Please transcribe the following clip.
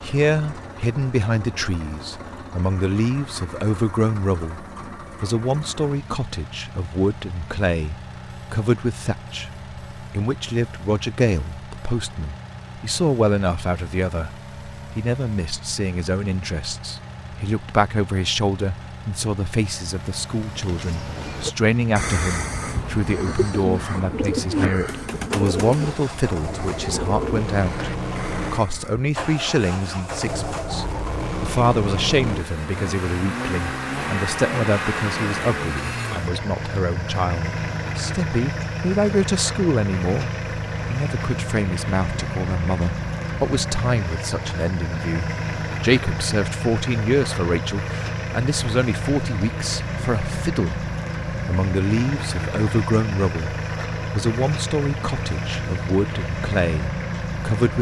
Here, hidden behind the trees, among the leaves of overgrown rubble, was a one-storey cottage of wood and clay, covered with thatch, in which lived Roger Gale, the postman. He saw well enough out of the other. He never missed seeing his own interests. He looked back over his shoulder and saw the faces of the school children straining after him through the open door from their places near it. There was one little fiddle to which his heart went out. It cost only 3 shillings and 6pence. The father was ashamed of him because he was a weakling, and the stepmother because he was ugly and was not her own child. "Steppy, need I go to school any more?" He never could frame his mouth to call her mother. What was time with such an end in view? Jacob served 14 years for Rachel, and this was only 40 weeks for a fiddle. Among the leaves of overgrown rubble was a one-storey cottage of wood and clay, covered with